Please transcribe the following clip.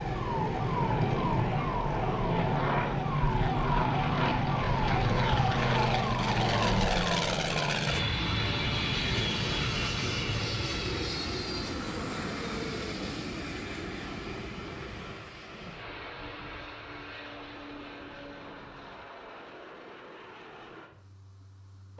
(no speech)